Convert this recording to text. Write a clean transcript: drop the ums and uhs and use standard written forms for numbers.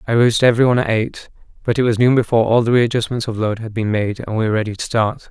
I roused everyone at 8, but it was noon before all the readjustments of load had been made and we were ready to start.